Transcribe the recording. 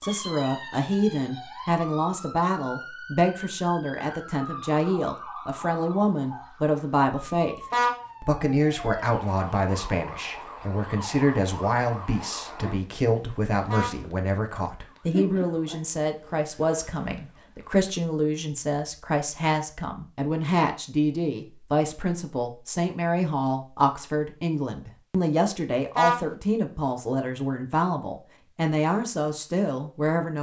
Sisera, a heathen, having lost a battle, begged for shelter at the tent of Jael, a friendly woman, but of the Bible faith. Buccaneers were outlawed by the Spanish and were considered as wild beasts to be killed without mercy whenever caught. The Hebrew illusion said Christ was coming. The Christian illusion says Christ has come. Edwin Hatch, D.D., Vice Principal, St. Mary Hall, Oxford, England. Only yesterday all 13 of Paul's letters were infallible, and they are so still wherever